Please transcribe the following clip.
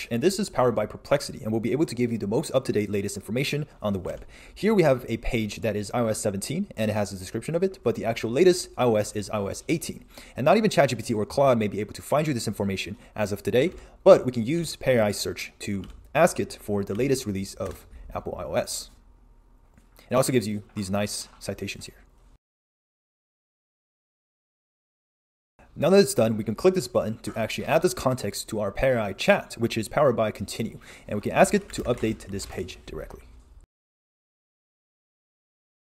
And this is powered by Perplexity and will be able to give you the most up-to-date latest information on the web. Here we have a page that is iOS 17 and it has a description of it, but the actual latest iOS is iOS 18. And not even ChatGPT or Claude may be able to find you this information as of today, but we can use Pair AI Search to ask it for the latest release of Apple iOS. It also gives you these nice citations here. Now that it's done, we can click this button to actually add this context to our Pair AI chat, which is powered by Continue, and we can ask it to update this page directly.